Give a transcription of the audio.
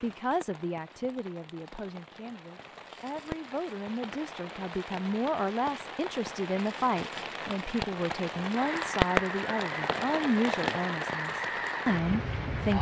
Because of the activity of the opposing candidate, every voter in the district had become more or less interested in the fight, and people were taking one side or the other with unusual earnestness.